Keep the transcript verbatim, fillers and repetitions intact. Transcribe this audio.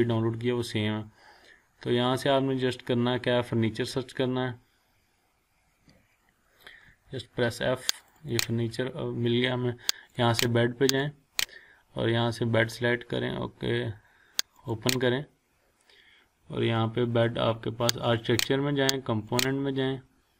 Download किया वो same है। तो यहाँ से आपने जस्ट करना है क्या, फर्नीचर सर्च करना है, जस्ट प्रेस एफ, ये फर्नीचर मिल गया हमें। यहाँ से बेड पे जाएं और यहाँ से बेड सेलेक्ट करें, ओके ओपन करें और यहाँ पे बेड आपके पास आर्किटेक्चर में जाएं, कंपोनेंट में जाएं